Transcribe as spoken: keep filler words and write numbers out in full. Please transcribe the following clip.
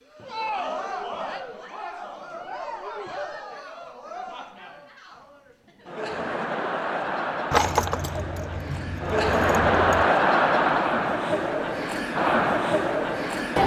(no speech)